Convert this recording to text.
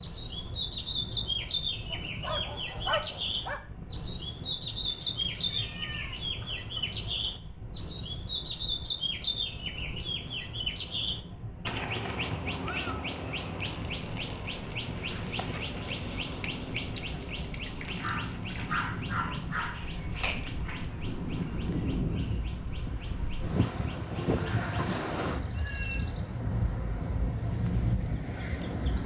(no speech)